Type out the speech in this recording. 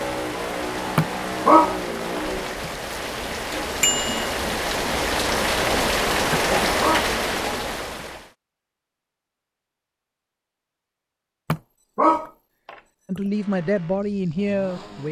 And to leave my dead body in here